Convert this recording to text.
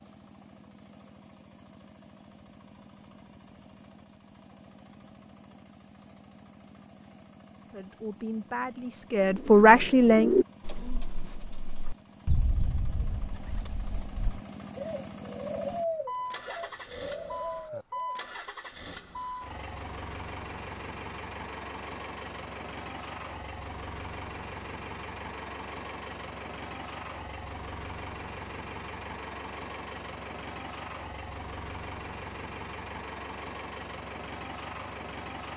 Or been badly scared for rashly laying.